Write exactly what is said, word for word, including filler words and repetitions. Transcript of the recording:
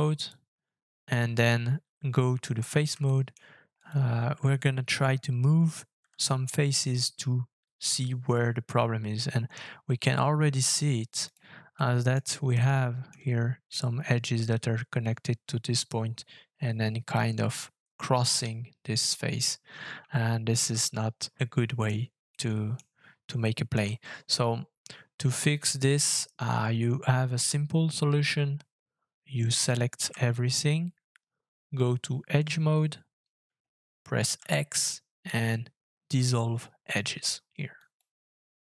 mode and then go to the face mode. Uh, we're gonna try to move some faces to see where the problem is, and we can already see it as that we have here some edges that are connected to this point and then kind of crossing this face, and this is not a good way to to make a plane. So to fix this, uh, you have a simple solution. You select everything, go to edge mode, press X and dissolve edges here.